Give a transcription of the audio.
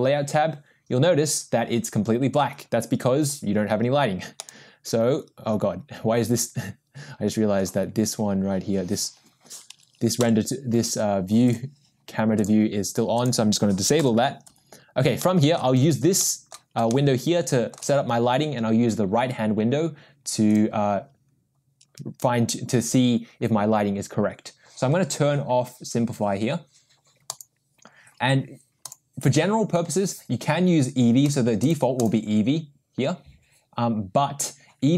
Layout tab, you'll notice that it's completely black. That's because you don't have any lighting. So, oh God, why is this? I just realized that this one right here, this view, camera to view is still on, so I'm just going to disable that. Okay, from here, I'll use this window here to set up my lighting, and I'll use the right-hand window to see if my lighting is correct. So I'm going to turn off Simplify here. And for general purposes, you can use Eevee, so the default will be Eevee here. But